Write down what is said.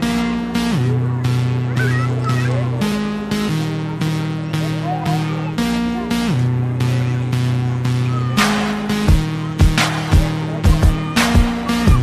(no speech)